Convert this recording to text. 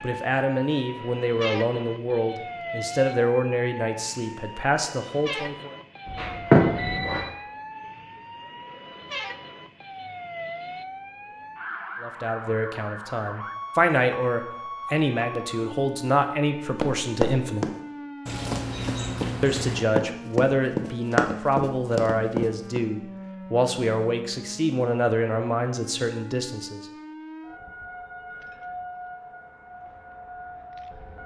But if Adam and Eve, when they were alone in the world, instead of their ordinary night's sleep, had passed the whole 24 left out of their account of time, finite or any magnitude holds not any proportion to infinite. Others to judge whether it be not probable that our ideas do, whilst we are awake, succeed one another in our minds at certain distances.